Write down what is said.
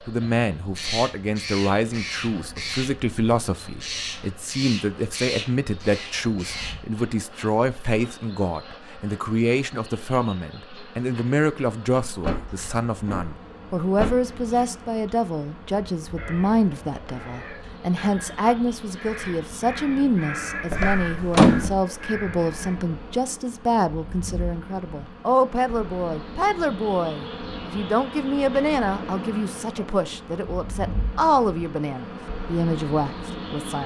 To the man who fought against the rising truths of physical philosophy, it seemed that if they admitted that truth, it would destroy faith in God, in the creation of the firmament, and in the miracle of Joshua, the son of Nun. For whoever is possessed by a devil judges with the mind of that devil, and hence Agnes was guilty of such a meanness as many who are themselves capable of something just as bad will consider incredible. Oh, peddler boy, if you don't give me a banana, I'll give you such a push that it will upset all of your bananas. The image of wax was silent.